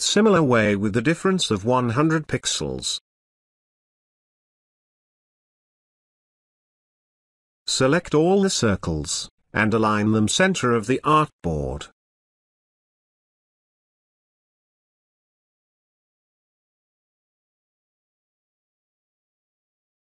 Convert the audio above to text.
similar way with the difference of 100 pixels. Select all the circles, and align them center of the artboard.